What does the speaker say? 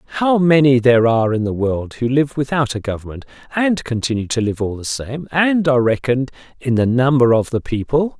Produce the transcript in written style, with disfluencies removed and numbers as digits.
how many there are in the world who live without a government and continue to live all the same and are reckoned in the number of the people